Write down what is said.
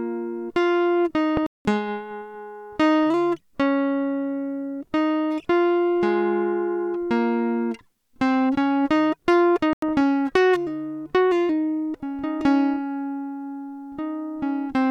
(no speech)